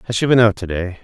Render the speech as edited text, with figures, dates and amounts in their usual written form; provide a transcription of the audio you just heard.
Has she been out today?